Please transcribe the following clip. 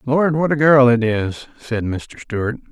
"Lord, what a girl it is," said Mr. Stewart.